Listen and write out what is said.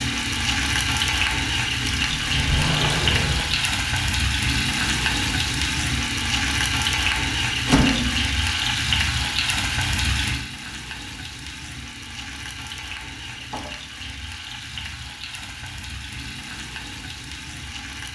(no speech)